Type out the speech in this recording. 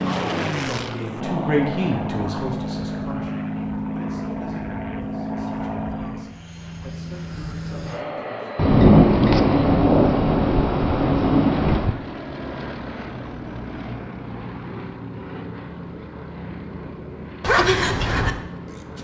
gave too great heed to his hostess's caution.